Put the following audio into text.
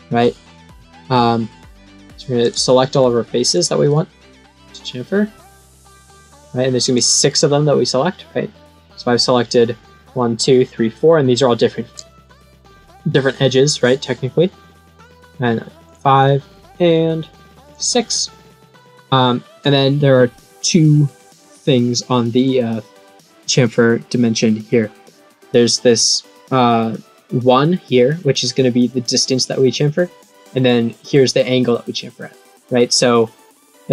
right? So we're going to select all of our faces that we want to chamfer, right? And there's going to be 6 of them that we select, right? So I've selected 1, 2, 3, 4, and these are all different edges, right? Technically, and 5 and 6, and then there are 2 things on the chamfer dimension here. There's this 1 here, which is going to be the distance that we chamfer, and then here's the angle that we chamfer at, right? So